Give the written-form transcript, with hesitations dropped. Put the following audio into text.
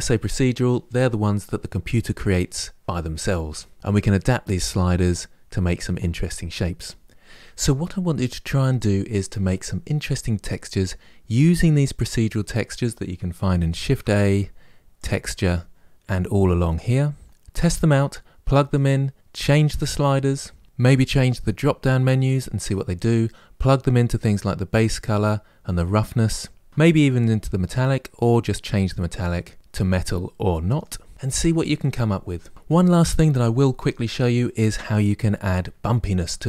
say procedural, they're the ones that the computer creates by themselves. And we can adapt these sliders to make some interesting shapes. So what I wanted to try and do is to make some interesting textures using these procedural textures that you can find in Shift-A, Texture, and all along here. Test them out, plug them in, change the sliders, maybe change the drop-down menus and see what they do, plug them into things like the base color and the roughness, maybe even into the metallic, or just change the metallic to metal or not, and see what you can come up with. One last thing that I will quickly show you is how you can add bumpiness to